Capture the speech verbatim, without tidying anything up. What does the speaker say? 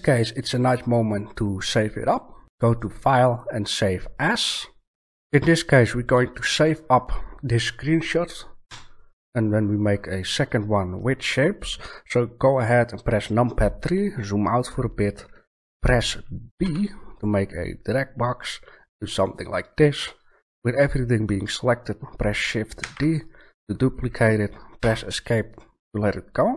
case, it's a nice moment to save it up. Go to File and Save As. In this case, we're going to save up this screenshot, and then we make a second one with shapes. So go ahead and press numpad three, zoom out for a bit, press B to make a drag box, do something like this. With everything being selected, press Shift D to duplicate it, press Escape to let it go.